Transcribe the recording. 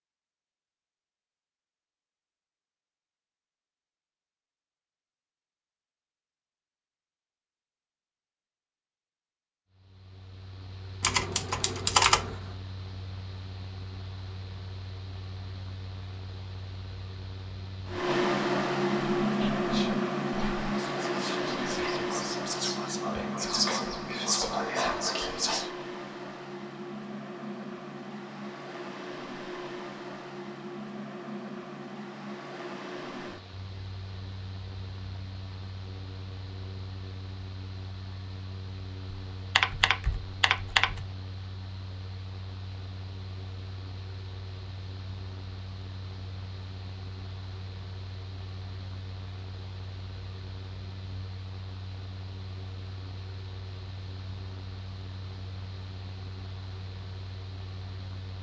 (no speech)